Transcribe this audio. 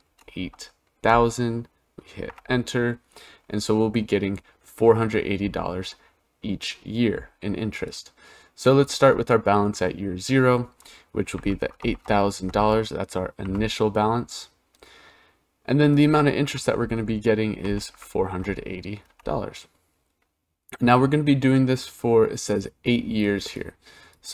$8,000. We hit enter, and so we'll be getting $480 each year in interest. So let's start with our balance at year 0, which will be the $8,000. That's our initial balance. And then the amount of interest that we're going to be getting is $480. Now we're going to be doing this for, it says 8 years here.